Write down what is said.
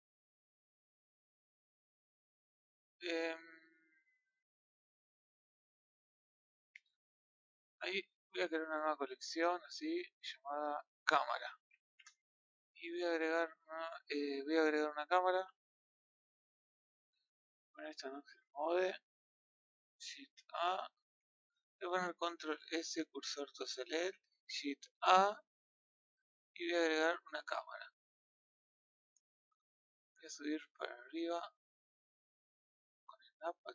Ahí voy a crear una nueva colección así llamada cámara y voy a agregar una cámara con esta Noxel Mode, Shift A, voy a poner Control S, cursor to select, Shift A y voy a agregar una cámara. Voy a subir para arriba con Snap